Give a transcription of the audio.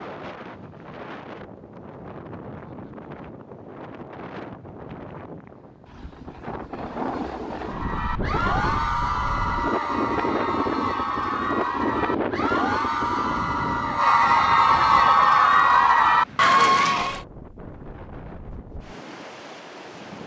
(no speech)